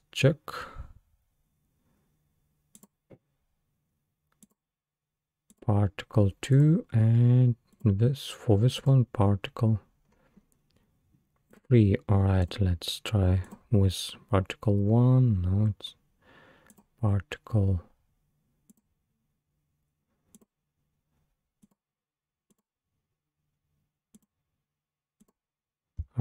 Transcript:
check. Particle 2, and this for this one, particle 3. All right, let's try with particle 1. No, it's particle